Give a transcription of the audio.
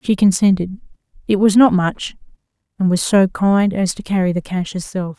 She consented. It was not much, and was so kind as to carry the cash herself.